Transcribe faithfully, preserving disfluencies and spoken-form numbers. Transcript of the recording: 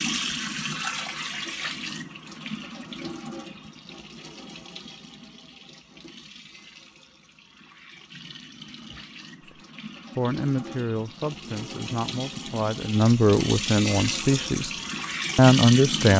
For an immaterial substance is not multiplied in number within one species, man understands